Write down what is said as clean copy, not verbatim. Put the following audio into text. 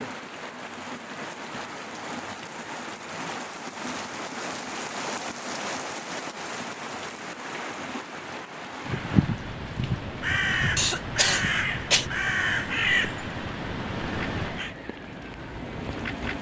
(no speech)